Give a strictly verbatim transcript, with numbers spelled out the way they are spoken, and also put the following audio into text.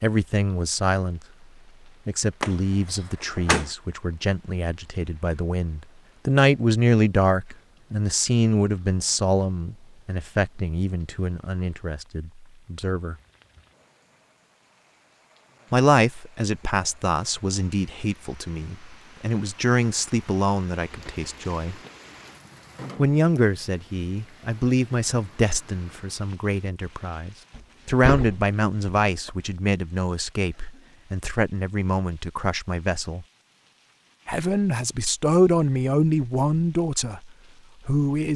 Everything was silent, except the leaves of the trees, which were gently agitated by the wind. The night was nearly dark, and the scene would have been solemn and affecting even to an uninterested observer. My life, as it passed thus, was indeed hateful to me, and it was during sleep alone that I could taste joy. "When younger," said he, "I believed myself destined for some great enterprise. Surrounded by mountains of ice which admit of no escape, and threatened every moment to crush my vessel. Heaven has bestowed on me only one daughter, who is